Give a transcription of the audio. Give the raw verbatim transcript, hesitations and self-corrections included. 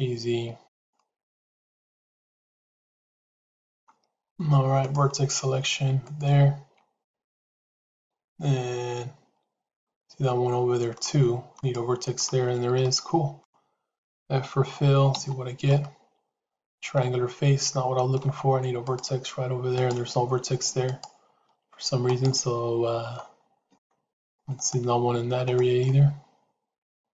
Easy. All right, vertex selection there. And see that one over there too. Need a vertex there, and there is. Cool. F for fill, see what I get. Triangular face, not what I was looking for. I need a vertex right over there, and there's no vertex there for some reason. So uh, let's see, not one in that area either.